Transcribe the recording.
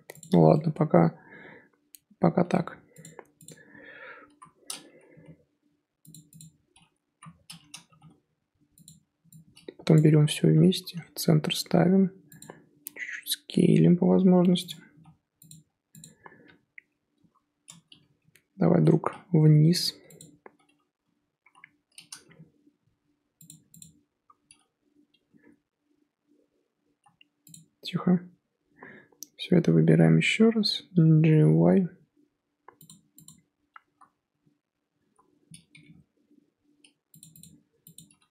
Ну ладно, пока так. Потом берем все вместе, в центр ставим, чуть-чуть скейлим по возможности. Давай, друг, вниз. Тихо. Все это выбираем еще раз. GUI.